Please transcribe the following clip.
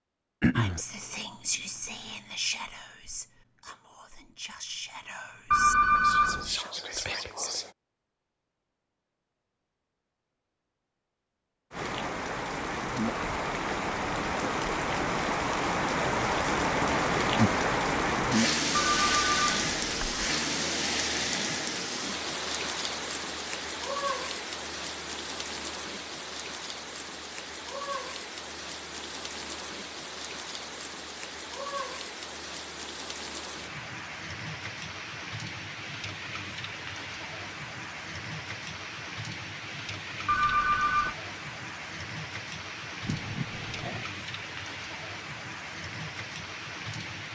Sometimes the things you see in the shadows are more than just shadows.